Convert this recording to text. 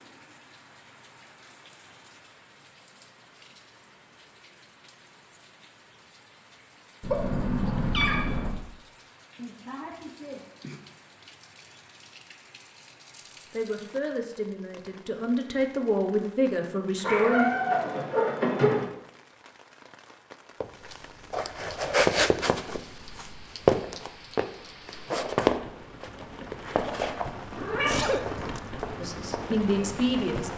They were further stimulated to undertake the war with vigour for restoring... ...in the expedience